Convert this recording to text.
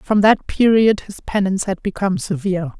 From that period, his penance had become severe.